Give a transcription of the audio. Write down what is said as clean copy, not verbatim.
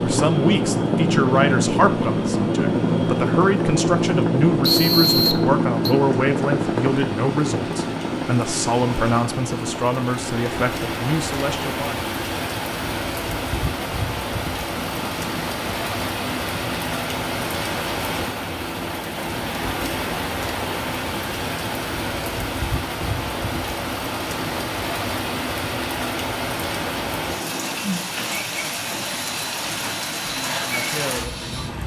For some weeks, the feature writers harped on the subject, but the hurried construction of new receivers which would work on a lower wavelength yielded no results, and the solemn pronouncements of astronomers to the effect that new celestial bodies.